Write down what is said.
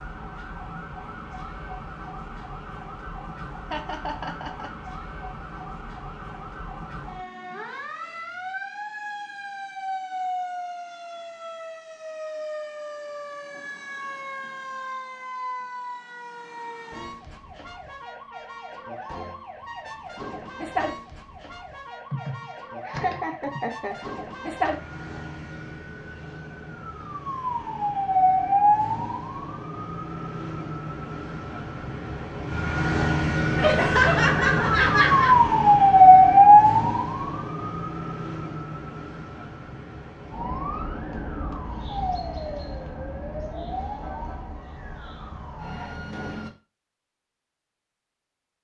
Start.